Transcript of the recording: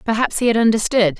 Perhaps he had understood